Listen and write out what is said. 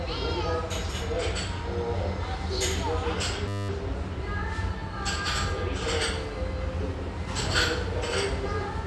(no speech)